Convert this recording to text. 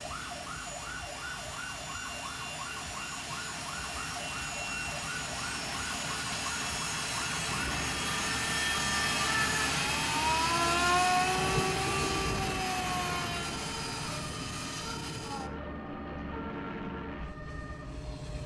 (no speech)